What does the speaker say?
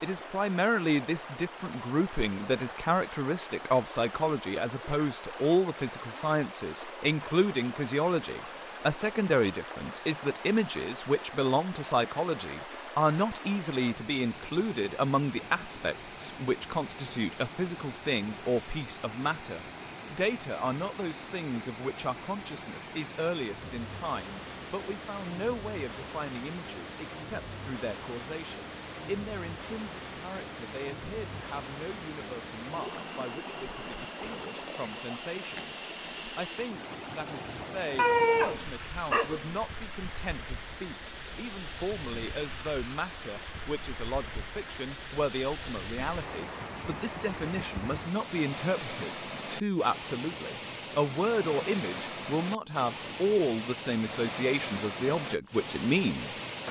It is primarily this different grouping that is characteristic of psychology as opposed to all the physical sciences, including physiology. A secondary difference is that images which belong to psychology are not easily to be included among the aspects which constitute a physical thing or piece of matter. Data are not those things of which our consciousness is earliest in time, but we found no way of defining images except through their causation. In their intrinsic character, they appeared to have no universal mark by which they could be distinguished from sensations. I think, that is to say, such an account would not be content to speak, even formally, as though matter, which is a logical fiction, were the ultimate reality. But this definition must not be interpreted too absolutely. A word or image will not have all the same associations as the object which it means.